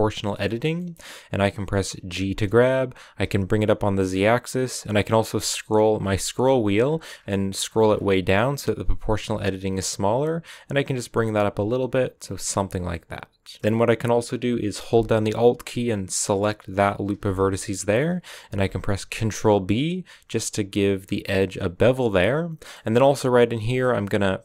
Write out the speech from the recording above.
proportional editing, and I can press G to grab. I can bring it up on the Z-axis, and I can also scroll my scroll wheel and scroll it way down so that the proportional editing is smaller, and I can just bring that up a little bit, so something like that. Then what I can also do is hold down the Alt key and select that loop of vertices there, and I can press Ctrl B just to give the edge a bevel there. And then also right in here, I'm gonna